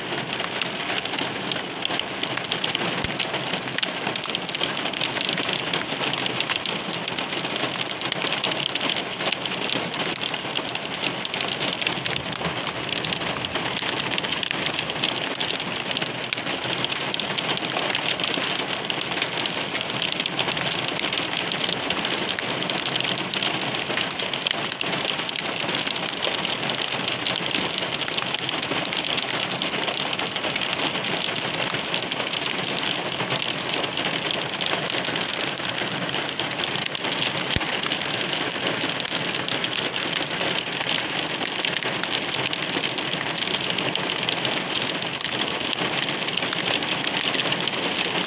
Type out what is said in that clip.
(no speech)